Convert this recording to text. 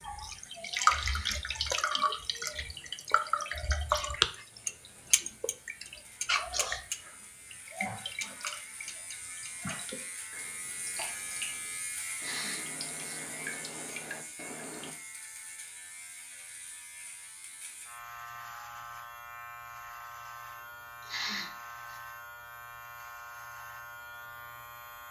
(no speech)